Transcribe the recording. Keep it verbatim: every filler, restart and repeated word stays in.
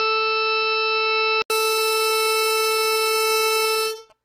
(no speech)